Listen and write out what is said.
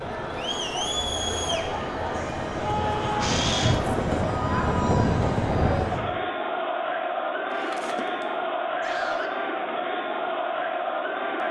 (no speech)